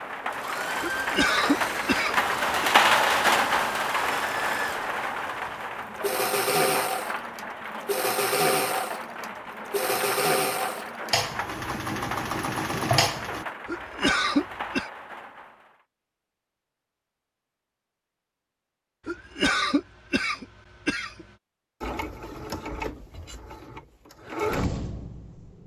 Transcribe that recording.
(no speech)